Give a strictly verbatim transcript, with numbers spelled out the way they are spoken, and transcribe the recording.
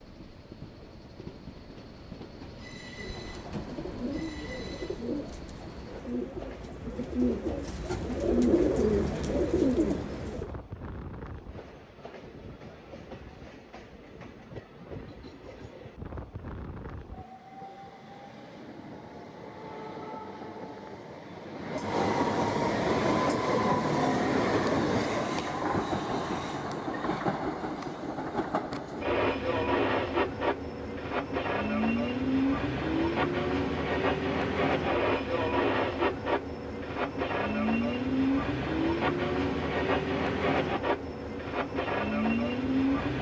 (no speech)